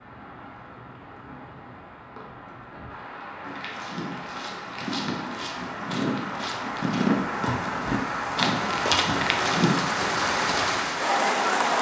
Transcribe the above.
(no speech)